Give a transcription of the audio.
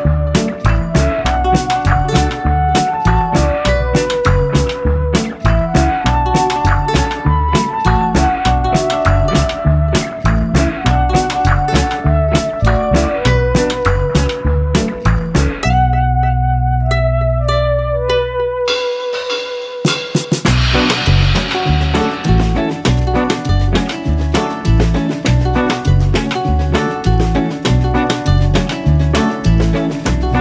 (no speech)